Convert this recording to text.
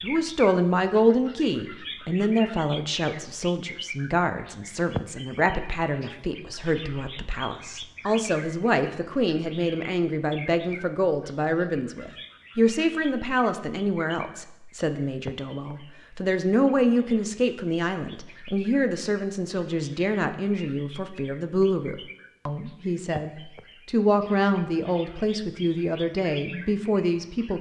Who has stolen my golden key?" And then there followed shouts of soldiers and guards and servants, and the rapid pattern of feet was heard throughout the palace. Also his wife, the queen, had made him angry by begging for gold to buy ribbons with. "You're safer in the palace than anywhere else," said the major domo, "for there's no way you can escape from the island, and here the servants and soldiers dare not injure you for fear of the Boolooroo." "He said, to walk round the old place with you the other day, before these people